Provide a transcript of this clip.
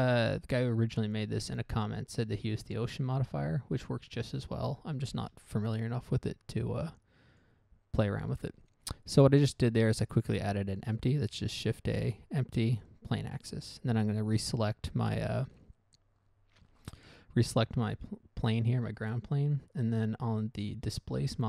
The guy who originally made this in a comment said that he used the Ocean modifier, which works just as well. I'm just not familiar enough with it to play around with it. So what I just did there is I quickly added an empty. That's just Shift-A, empty, plane axis. And then I'm going to reselect my plane here, my ground plane. And then on the displace